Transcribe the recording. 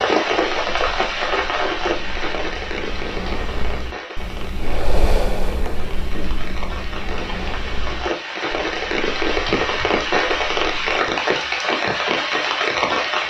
(no speech)